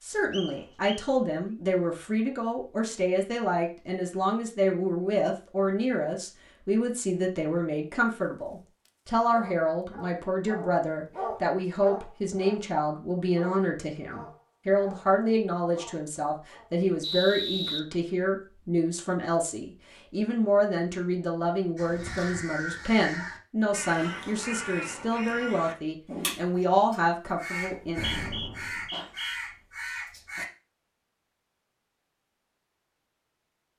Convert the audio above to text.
Certainly, I told them they were free to go or stay as they liked, and as long as they were with or near us, we would see that they were made comfortable. Tell our Harold, my poor dear brother, that we hope his name child will be an honor to him." Harold hardly acknowledged to himself that he was very eager to hear news from Elsie, even more than to read the loving words from his mother's pen. "No, son, your sister is still very wealthy, and we all have comfortable in it."